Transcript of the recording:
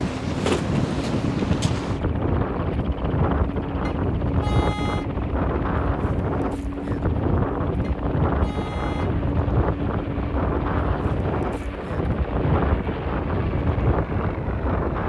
(no speech)